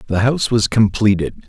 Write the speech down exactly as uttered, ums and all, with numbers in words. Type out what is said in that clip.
The house was completed.